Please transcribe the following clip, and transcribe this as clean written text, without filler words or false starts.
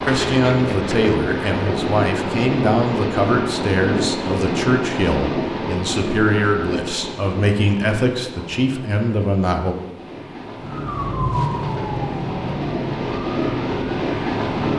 Christian the tailor and his wife came down the covered stairs of the church hill in superior bliss of making ethics the chief end of a novel.